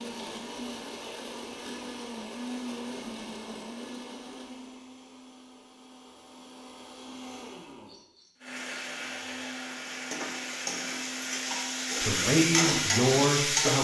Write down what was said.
To raise your